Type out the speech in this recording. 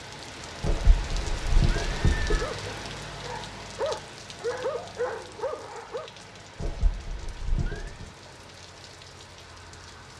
(no speech)